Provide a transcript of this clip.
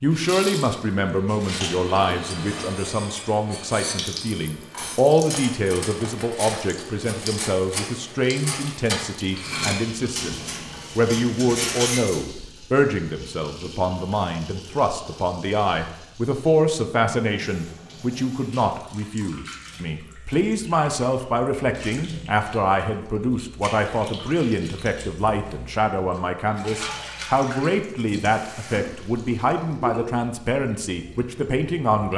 You surely must remember moments of your lives in which, under some strong excitement of feeling, all the details of visible objects presented themselves with a strange intensity and insistence, whether you would or no, urging themselves upon the mind and thrust upon the eye with a force of fascination which you could not refuse. Me pleased myself by reflecting, after I had produced what I thought a brilliant effect of light and shadow on my canvas, how greatly that effect would be heightened by the transparency which the painting on glass